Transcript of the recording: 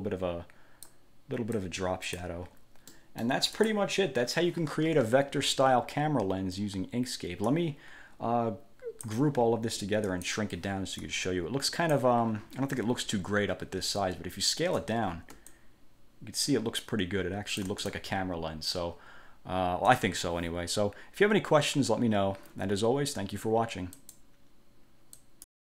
little bit of a drop shadow. And that's pretty much it. That's how you can create a vector style camera lens using Inkscape. Let me group all of this together and shrink it down so I can show you. It looks kind of, I don't think it looks too great up at this size, but if you scale it down, you can see it looks pretty good. It actually looks like a camera lens. So, well, I think so anyway. So if you have any questions, let me know. And as always, thank you for watching.